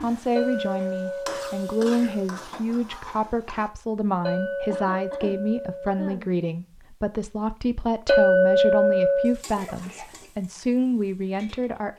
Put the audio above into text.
Conseil rejoined me, and gluing his huge copper capsule to mine, his eyes gave me a friendly greeting. But this lofty plateau measured only a few fathoms, and soon we re-entered our